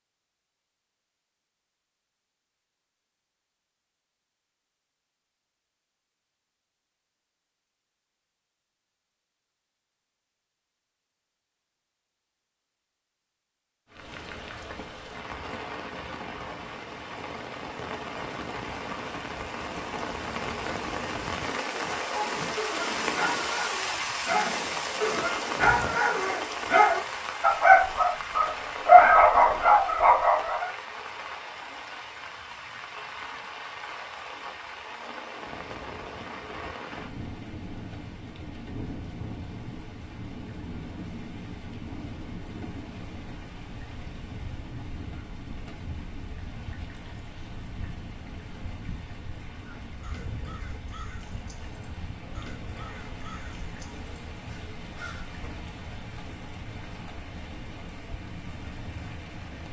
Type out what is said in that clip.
(no speech)